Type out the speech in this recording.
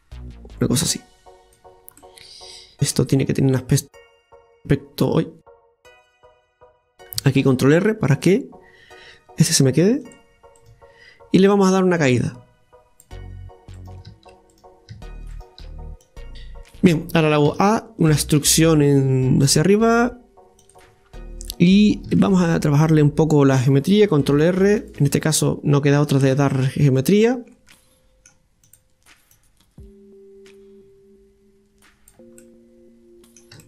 Una cosa así. Esto tiene que tener un aspecto hoy. Aquí control R para que este se me quede. Y le vamos a dar una caída. Bien, ahora le hago A, una extrusión hacia arriba. Y vamos a trabajarle un poco la geometría, control R. En este caso no queda otra de dar geometría.